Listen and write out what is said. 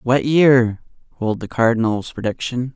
Wet year, hold the Cardinals' prediction.